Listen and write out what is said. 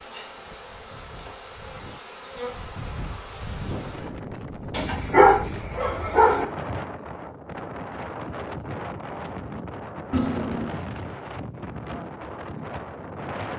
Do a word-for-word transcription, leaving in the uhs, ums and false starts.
(no speech)